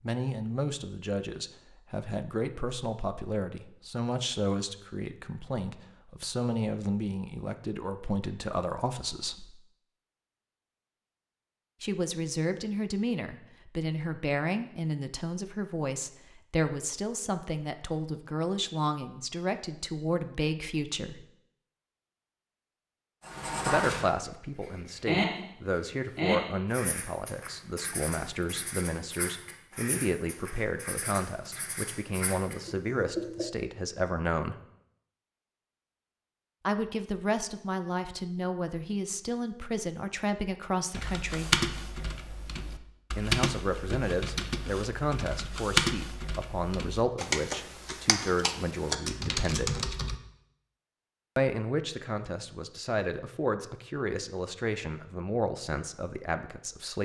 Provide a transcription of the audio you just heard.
Many and most of the judges have had great personal popularity, so much so as to create complaint of so many of them being elected or appointed to other offices. She was reserved in her demeanor, but in her bearing and in the tones of her voice, there was still something that told of girlish longings directed toward a vague future. The better class of people in the state, those heretofore unknown in politics, the schoolmasters, the ministers, immediately prepared for the contest, which became one of the severest the state has ever known. I would give the rest of my life to know whether he is still in prison or tramping across the country. In the House of Representatives, there was a contest for a seat, upon the result of which the 2/3 majority depended. The way in which the contest was decided affords a curious illustration of the moral sense of the advocates of slavery.